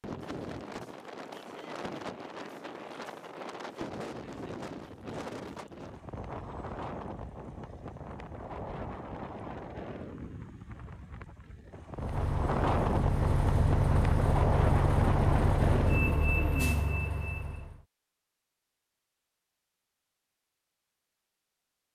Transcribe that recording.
(no speech)